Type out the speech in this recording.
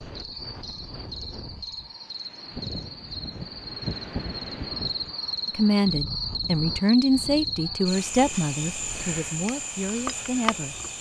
Commanded and returned in safety to her stepmother, who was more furious than ever.